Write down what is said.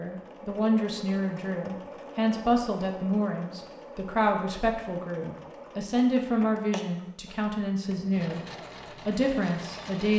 The wondrous nearer drew. Hands bustled at the moorings. The crowd respectful grew. Ascended from our vision to countenances new A difference, a daily